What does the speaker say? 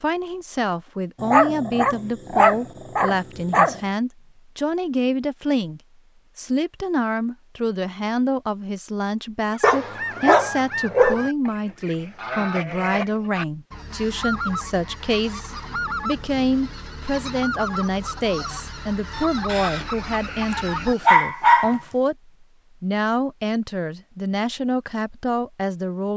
Finding himself with only a bit of the pole left in his hand, Johnny gave it a fling, slipped an arm through the handle of his lunch basket, and set to pulling mightily on the bridle rein. Tuition in such cases became President of the United States, and the poor boy who had entered Buffalo on foot now entered the national capital as the ruler